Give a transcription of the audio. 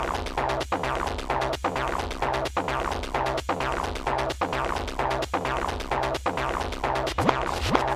(no speech)